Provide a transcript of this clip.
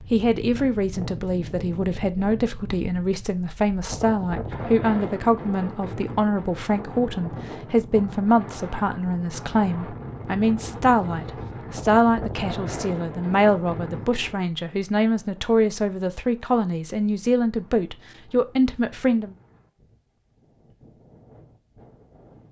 He had every reason to believe that he would have had no difficulty in arresting the famous Starlight, who under the cognomen of the Honourable Frank Horton has been for months a partner in this claim. I mean Starlight the cattle stealer, the mail robber, the bush ranger, whose name is notorious over the 3 colonies and New Zealand to boot, your intimate friend